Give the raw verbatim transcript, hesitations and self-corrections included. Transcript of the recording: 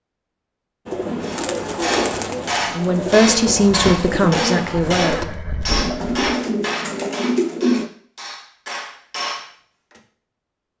And when first he seems to have become exactly aware.